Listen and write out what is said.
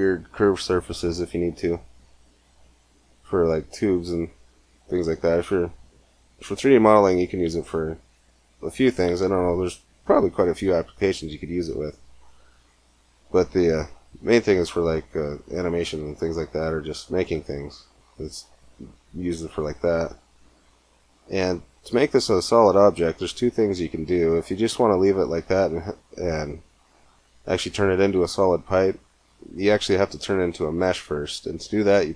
your curved surfaces if you need to, for like tubes and things like that. For 3D modeling, you can use it for a few things. I don't know, there's probably quite a few applications you could use it with, but the main thing is for like animation and things like that, or just making things. It's used for like that. And to make this a solid object, there's two things you can do. If you just want to leave it like that and actually turn it into a solid pipe, you actually have to turn it into a mesh first. And to do that, you